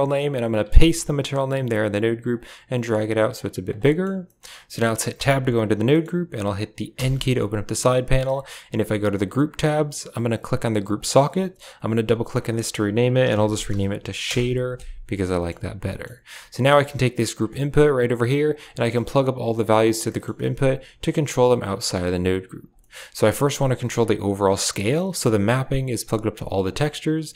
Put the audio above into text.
name, and I'm going to paste the material name there in the node group and drag it out so it's a bit bigger. So now let's hit tab to go into the node group, and I'll hit the N key to open up the side panel. And if I go to the group tabs, I'm going to click on the group socket. I'm going to double click on this to rename it, and I'll just rename it to shader because I like that better. So now I can take this group input right over here, and I can plug up all the values to the group input to control them outside of the node group. So I first want to control the overall scale, so the mapping is plugged up to all the textures,